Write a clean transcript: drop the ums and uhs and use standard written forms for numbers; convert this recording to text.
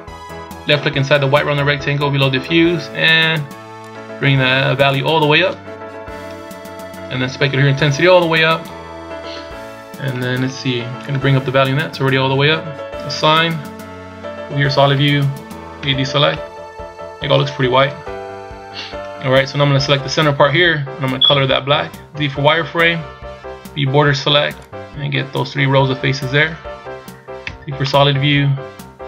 Left click inside the white rounded rectangle below diffuse and bring the value all the way up. And then specular intensity all the way up. And then let's see, I'm going to bring up the value in that. It's already all the way up. Assign. Over here, solid view. AD select. It all looks pretty white. Alright, so now I'm going to select the center part here. And I'm going to color that black. D for wireframe. B border select. And get those 3 rows of faces there. C for solid view.